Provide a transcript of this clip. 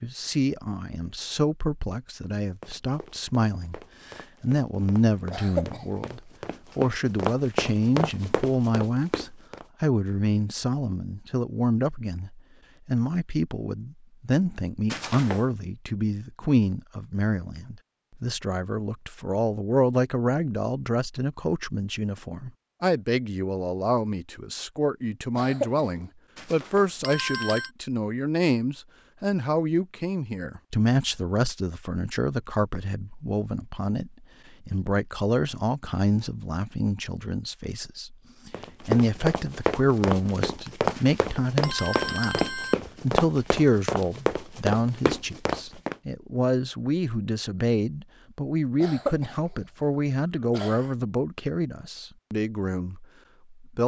You see, I am so perplexed that I have stopped smiling, and that will never do in the world. Or should the weather change and cool my wax, I would remain solemn until it warmed up again, and my people would then think me unworthy to be the Queen of Merryland." This driver looked for all the world like a rag doll dressed in a coachman's uniform. "I beg you will allow me to escort you to my dwelling, but first I should like to know your names and how you came here." To match the rest of the furniture, the carpet had woven upon it, in bright colors, all kinds of laughing children's faces, and the effect of the queer room was to make Tot himself laugh until the tears rolled down his cheeks. It was we who disobeyed, but we really couldn't help it, for we had to go wherever the boat carried us. Big room, built